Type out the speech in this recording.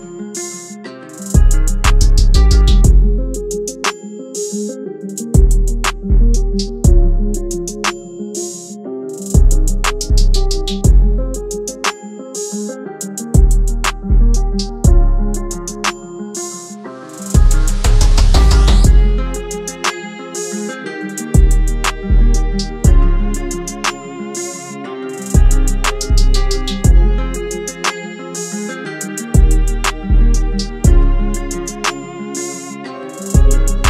(no speech)